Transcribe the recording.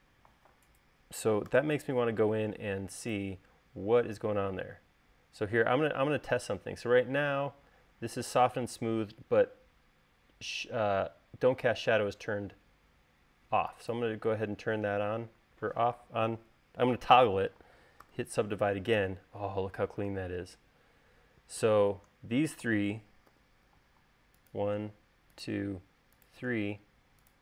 So that makes me want to go in and see what is going on there. So here, I'm gonna test something. So right now, this is soft and smooth, but don't cast shadow is turned off. So I'm going to go ahead and turn that on, or off, on. I'm going to toggle it, hit subdivide again. Oh, look how clean that is. So these three, 1, 2, 3,